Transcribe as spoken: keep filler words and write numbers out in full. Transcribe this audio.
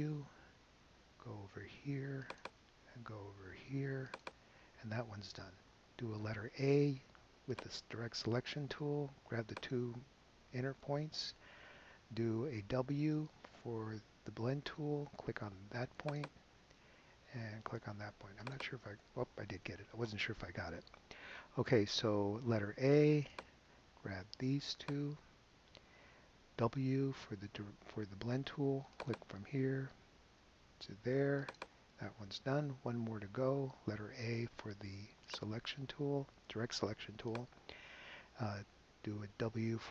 you, go over here, and go over here, and that one's done. Do a letter A with this direct selection tool, grab the two inner points, do a W for the blend tool, click on that point, and click on that point. I'm not sure if I, oh, I did get it. I wasn't sure if I got it. Okay, so letter A, grab these two, W for the for the blend tool, click from here to there. That one's done. One more to go. Letter A for the selection tool, direct selection tool. Uh, do a W